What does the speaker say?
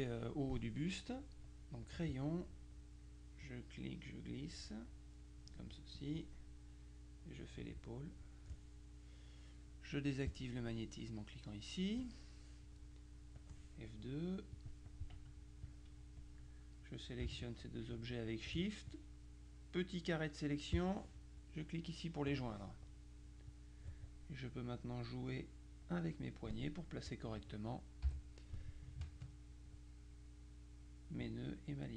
au haut du buste. Donc crayon, je clique, je glisse, comme ceci, et je fais l'épaule. Je désactive le magnétisme en cliquant ici, F2, je sélectionne ces deux objets avec Shift, petit carré de sélection, je clique ici pour les joindre. Et je peux maintenant jouer avec mes poignets pour placer correctement mes nœuds et ma ligne.